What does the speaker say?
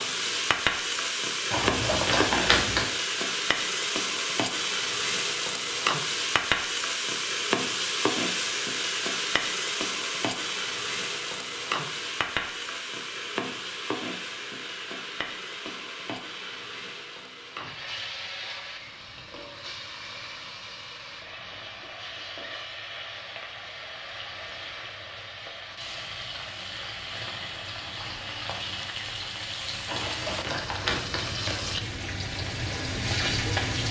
(no speech)